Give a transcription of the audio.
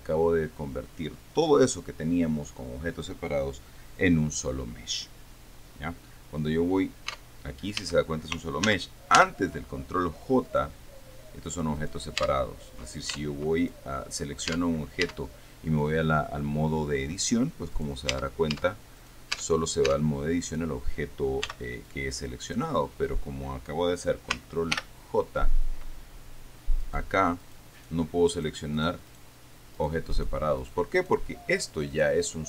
acabo de convertir todo eso que teníamos con objetos separados en un solo mesh. ¿Ya? Cuando yo voy aquí, si se da cuenta, es un solo mesh. Antes del control J, estos son objetos separados. Es decir, si yo voy a selecciono un objeto y me voy al modo de edición, pues como se dará cuenta, solo se va al modo de edición el objeto que es seleccionado. Pero como acabo de hacer control J, acá no puedo seleccionar objetos separados. ¿Por qué? Porque esto ya es un